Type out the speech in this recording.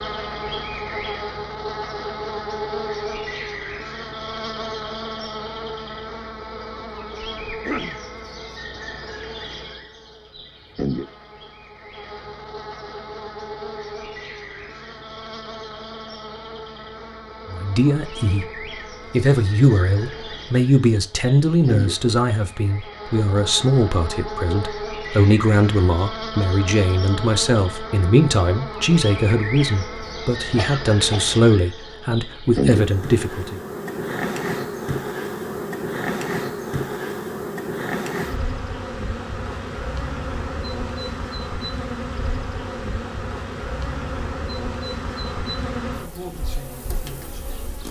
Dear E, if ever you are ill, may you be as tenderly nursed as I have been. We are a small party at present, only Grandmamma, Mary Jane and myself. In the meantime, Cheesacre had risen, but he had done so slowly and with evident difficulty.